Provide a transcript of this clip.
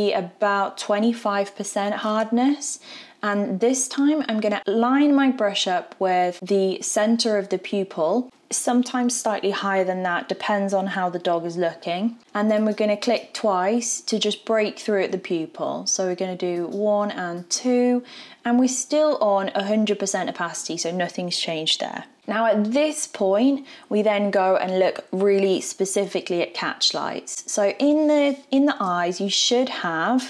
about 25% hardness. And this time I'm going to line my brush up with the center of the pupil, sometimes slightly higher than that, depends on how the dog is looking. And then we're going to click twice to just break through at the pupil. So we're going to do 1 and 2, and we're still on 100% opacity, so nothing's changed there. Now at this point, we then go and look really specifically at catch lights. So in the eyes, you should have